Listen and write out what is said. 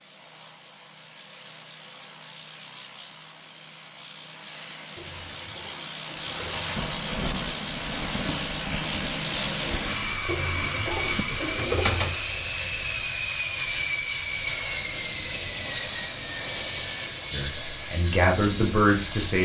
and gathered the birds to say